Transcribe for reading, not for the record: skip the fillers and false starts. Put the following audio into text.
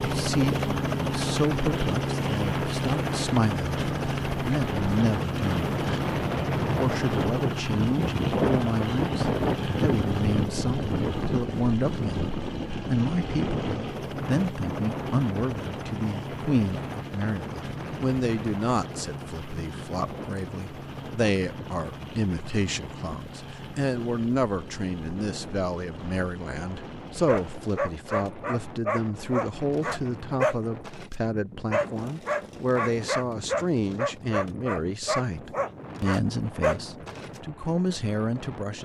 You see, so perplexed that I stopped smiling, and that will never do. Or should the weather change and cool my lips, they would remain sunken till it warmed up again, and my people would then think me unworthy to be queen of Maryland. When they do not, said Flippity-Flop bravely, they are imitation clowns, and were never trained in this valley of Maryland. So Flippity-Flop lifted them through the hole to the top of the padded platform, where they saw a strange and merry sight. Hands and face, to comb his hair and to brush